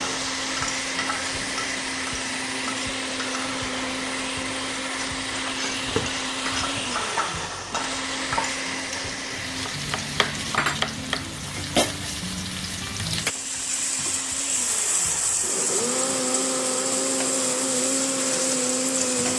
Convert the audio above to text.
(no speech)